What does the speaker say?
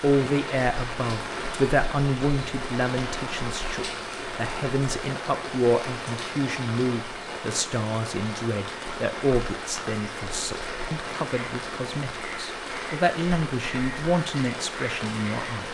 all the air above with their unwonted lamentations shook, the heavens in uproar and confusion moved, the stars in dread their orbits then forsook, and covered with cosmetics, with that languishing, wanton expression in your eye.